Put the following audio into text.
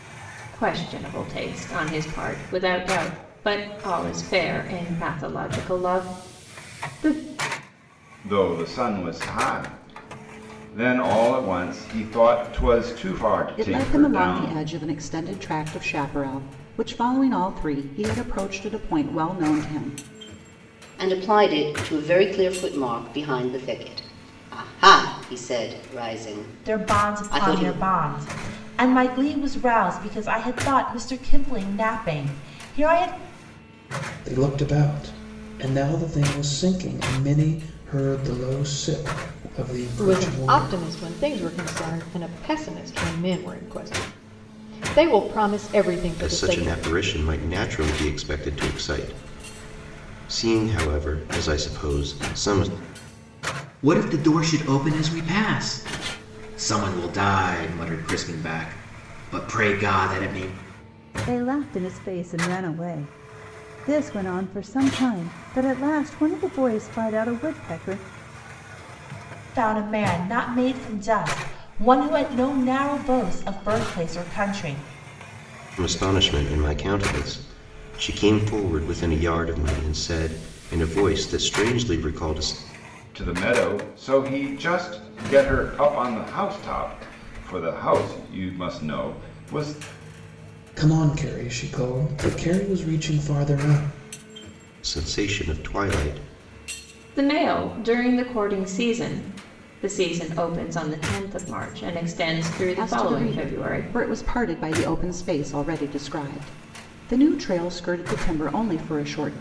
Questionable taste on his part, without doubt, but all is fair in pathological love. Though the sun was high. Then all at once he thought 'twas too far to take her down. It led them along the edge of an extended tract of chaparral, which, following all three, he had approached at a point well known to him, and applied it to a very clear footmark behind the thicket. "Aha!" he said, rising. "Their bonds upon their bonds. And my glee was roused because I had thought Mr. Kipling napping. Here I had..." They looked about, and now the thing was sinking, and Minnie heard the low sip of the approaching water. Who was an optimist when things were concerned, and a pessimist when men were in question. They will promise everything for the sake of it. Such an apparition might naturally be expected to excite. Seeing, however, as I suppose, some... "What if the door should open as we pass?" "Someone will die," muttered Crispin back. "But pray God that it may..." They laughed in his face and ran away. This went on for some time, but at last one of the boys spied out a woodpecker. "Found a man not made from dust, one who had no narrow boast of birthplace or country." From astonishment in my countenance, she came forward within a yard of me and said, in a voice that strangely recalled us to the meadow, so he just get her up on the housetop, for the house, you must know, was... "Come on, Carrie," she called, but Carrie was reaching farther up. Sensation of twilight. The male, during the courting season. The season opens on the 10th of March and extends through the following February, where it was parted by the open space already described. The new trail skirted the timber only for a short